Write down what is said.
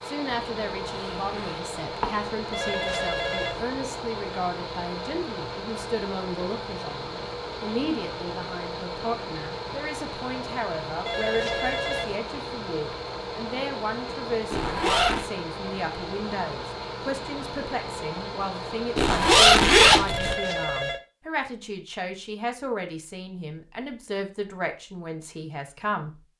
Soon after their reaching the bottom of the set, Catherine perceived herself to be earnestly regarded by a gentleman who stood among the lookers-on, immediately behind her partner. There is a point, however, where it approaches the edge of the walk, and there one traversing it can be seen from the upper windows. Questions perplexing, while the thing itself might be an arm. Her attitude shows she has already seen him and observed the direction whence he has come.